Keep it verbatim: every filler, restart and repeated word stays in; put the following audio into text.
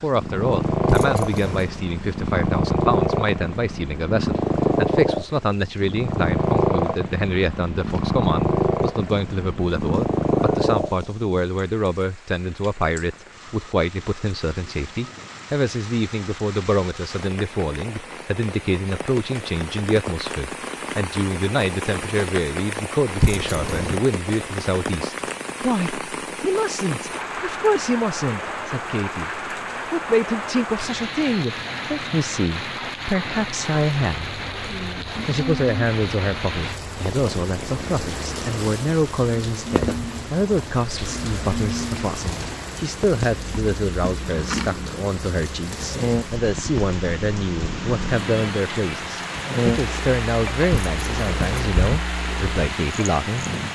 For after all, a man who began by stealing fifty-five thousand pounds might end by stealing a vessel, and Fix was not unnaturally inclined to conclude that the Henrietta under Fox's command was not going to Liverpool at all, but to some part of the world where the robber, turned into a pirate, would quietly put himself in safety. Ever since the evening before the barometer suddenly falling had indicated an approaching change in the atmosphere, and during the night the temperature varied, the cold became sharper and the wind veered to the southeast. "Why, he mustn't! Of course he mustn't," said Katie. "What made him think of such a thing?" "Let me see. Perhaps I have." And she put her hand into her pocket. I had also a laptop ruffles and wore narrow collars instead, and little cuffs with steel buttons to fasten. She still had the little round hairs stuck onto her cheeks, and the sea wonder that knew what kept them in their places. "Pickles turn out very nice sometimes, you know," replied Katie, laughing.